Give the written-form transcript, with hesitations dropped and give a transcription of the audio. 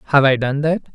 Have I done that?